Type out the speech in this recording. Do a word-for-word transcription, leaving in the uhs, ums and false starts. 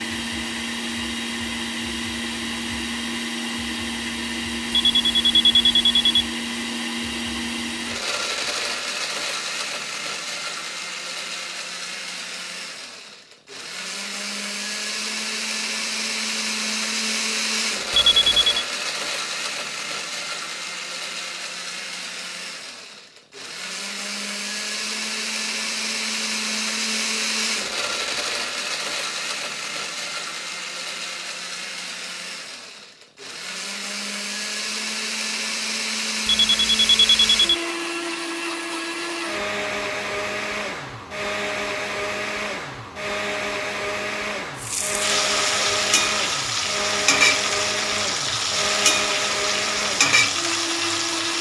(no speech)